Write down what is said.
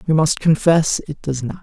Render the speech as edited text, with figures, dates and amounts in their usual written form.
We must confess it does not.